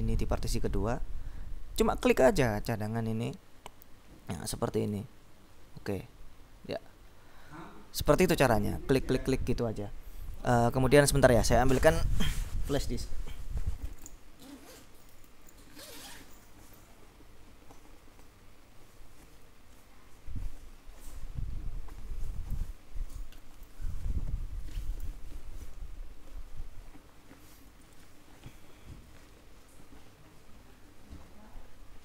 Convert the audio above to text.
ini di partisi kedua. Cuma klik aja cadangan ini. Nah, seperti ini. Oke. Ya. Seperti itu caranya. Klik gitu aja. Kemudian sebentar ya, saya ambilkan flash disk.